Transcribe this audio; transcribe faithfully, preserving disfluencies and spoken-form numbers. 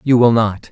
You will not.